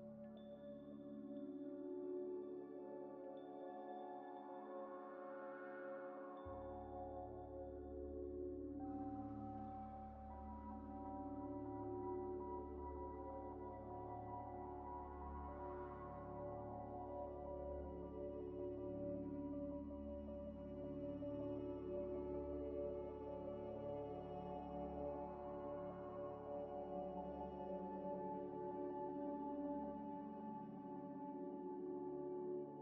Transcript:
(no speech)